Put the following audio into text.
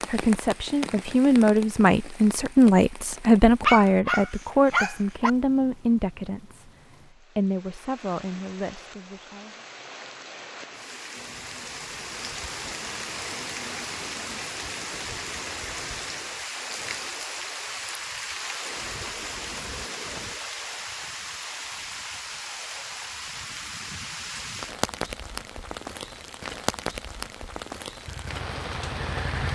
Her conception of human motives might, in certain lights, have been acquired at the court of some kingdom in decadence, and there were several in her list of which